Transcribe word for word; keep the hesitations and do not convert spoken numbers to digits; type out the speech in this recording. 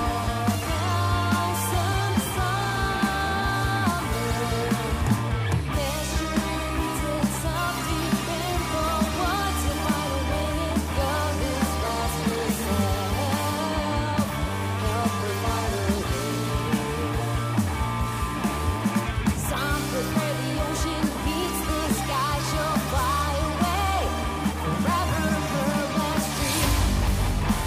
(no speech)